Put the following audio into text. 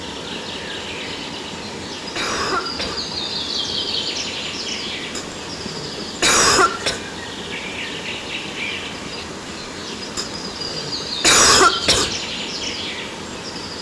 (no speech)